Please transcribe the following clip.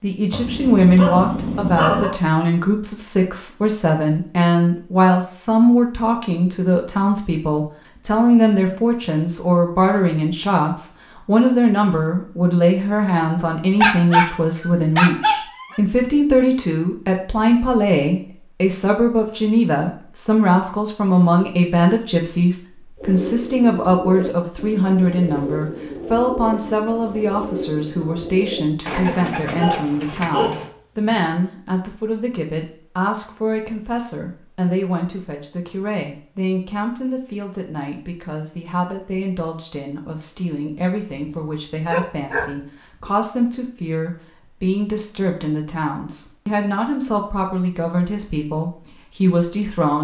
The Egyptian women walked about the town in groups of 6 or 7, and while some were talking to the townspeople, telling them their fortunes, or bartering in shops, one of their number would lay her hands on anything which was within reach. In 1532, at Plainpalais, a suburb of Geneva, some rascals from among a band of gypsies, consisting of upwards of 300 in number, fell upon several of the officers who were stationed to prevent their entering the town. The man, at the foot of the gibbet, asked for a confessor, and they went to fetch the curé. They encamped in the fields at night, because the habit they indulged in of stealing everything for which they had a fancy caused them to fear being disturbed in the towns. He had not himself properly governed his people. He was dethroned,